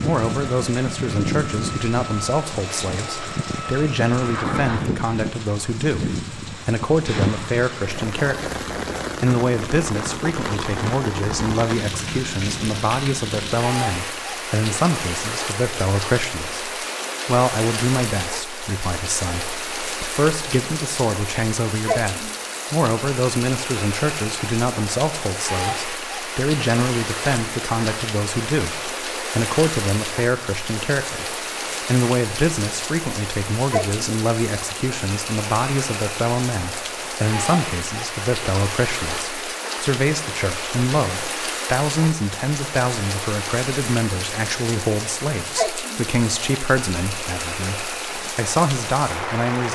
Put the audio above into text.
Moreover, those ministers and churches who do not themselves hold slaves very generally defend the conduct of those who do, and accord to them a fair Christian character, and in the way of business frequently take mortgages and levy executions on the bodies of their fellow men, and in some cases of their fellow Christians. Well, I will do my best, replied his son. First, give me the sword which hangs over your bed. Moreover, those ministers and churches who do not themselves hold slaves very generally defend the conduct of those who do, and accord to them a fair Christian character, and in the way of business frequently take mortgages and levy executions on the bodies of their fellow men, and in some cases of their fellow Christians. Surveys the church, and lo, thousands and tens of thousands of her accredited members actually hold slaves. The king's chief herdsman, added he. I saw his daughter, and I am